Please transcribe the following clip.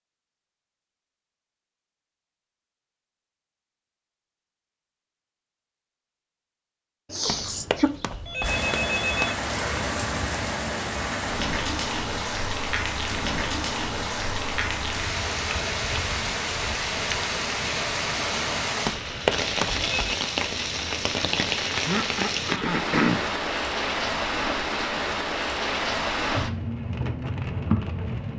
(no speech)